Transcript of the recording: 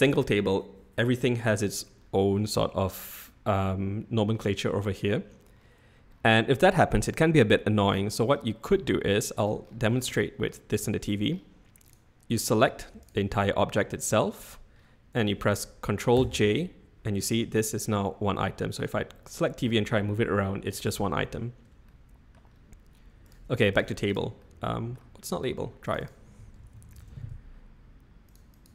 single table, everything has its own sort of nomenclature over here. And if that happens, it can be a bit annoying. So what you could do is, I'll demonstrate with this in the TV. You select the entire object itself and you press Ctrl-J, and you see this is now one item. So if I select TV and try and move it around, it's just one item. Okay, back to table. It's not label, try.